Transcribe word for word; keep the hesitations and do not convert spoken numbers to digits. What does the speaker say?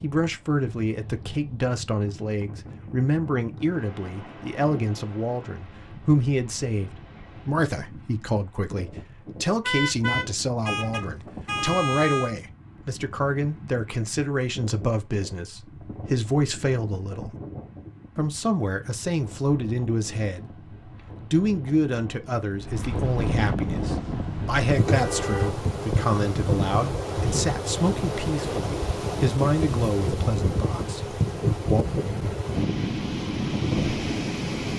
He brushed furtively at the caked dust on his legs, remembering irritably the elegance of Waldron, whom he had saved. "Martha," he called quickly, "tell Casey not to sell out Waldron. Tell him right away." "Mister Cargan, there are considerations above business." His voice failed a little. From somewhere a saying floated into his head. "Doing good unto others is the only happiness." "By heck, that's true," he commented aloud, and sat smoking peacefully, his mind aglow with pleasant thoughts. Well,